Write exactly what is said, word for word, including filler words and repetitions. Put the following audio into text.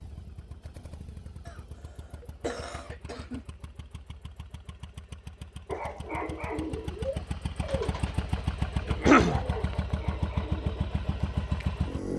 (no speech)